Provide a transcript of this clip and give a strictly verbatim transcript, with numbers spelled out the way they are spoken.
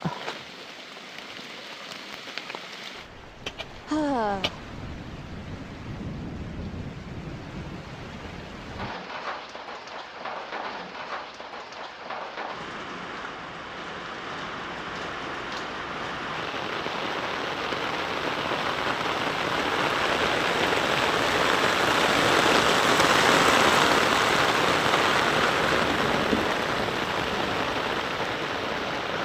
(no speech)